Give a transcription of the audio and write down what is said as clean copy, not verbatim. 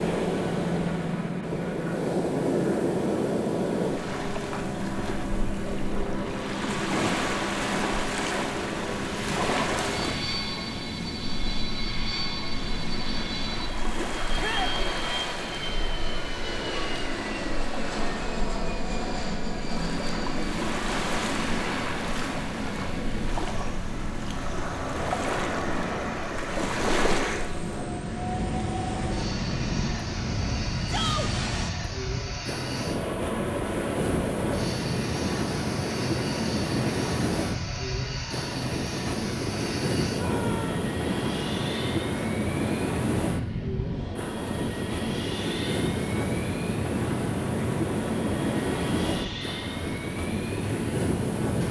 (no speech)